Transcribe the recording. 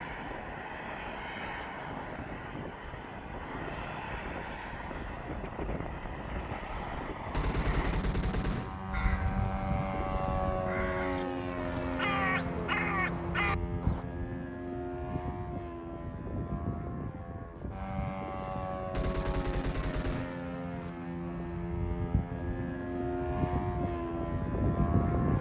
(no speech)